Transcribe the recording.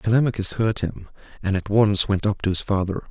Telemachus heard him, and at once went up to his father.